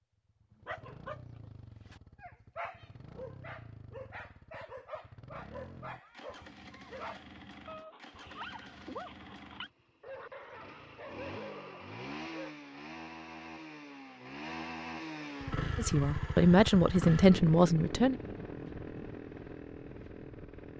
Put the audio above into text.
As you are, but imagine what his intention was in returning.